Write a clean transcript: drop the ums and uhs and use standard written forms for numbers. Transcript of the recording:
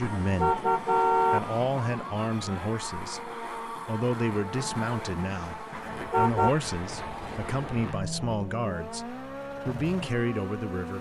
men, that all had arms and horses, although they were dismounted now, and the horses, accompanied by small guards, were being carried over the river